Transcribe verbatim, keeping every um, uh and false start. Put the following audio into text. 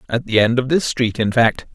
At the end of this street, in fact.